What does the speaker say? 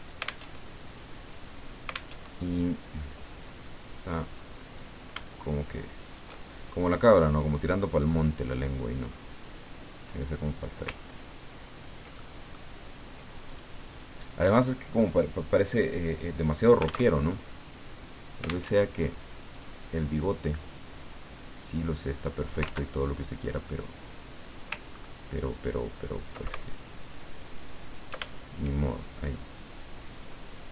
Y está como la cabra, ¿no? Como tirando para el monte la lengua y no. Tiene que ser como perfecto. Además es que como parece demasiado rockero, ¿no? Tal vez sea que el bigote, sí lo sé, está perfecto y todo lo que usted quiera, pero pues ni modo, ahí.